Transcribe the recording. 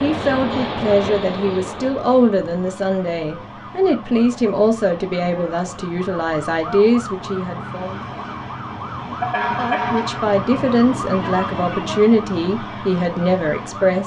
He felt with pleasure that he was still older than the Sunday, and it pleased him also to be able thus to utilize ideas which he had formed, but which by diffidence and lack of opportunity he had never expressed.